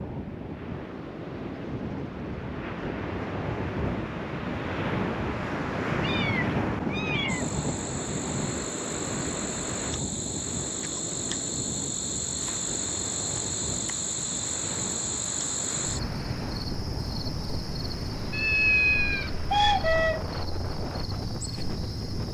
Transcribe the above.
(no speech)